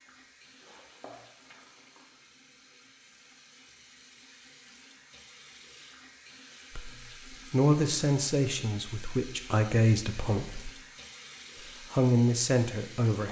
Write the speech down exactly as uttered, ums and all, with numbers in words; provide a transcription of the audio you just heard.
Nor the sensations with which I gazed upon it, hung in the centre over